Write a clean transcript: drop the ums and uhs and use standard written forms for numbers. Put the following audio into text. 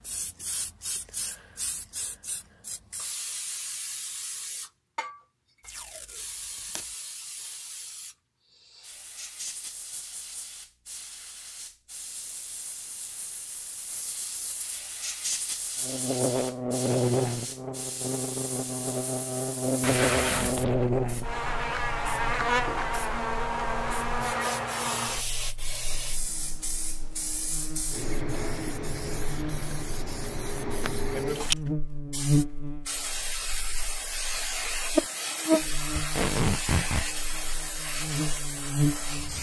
(no speech)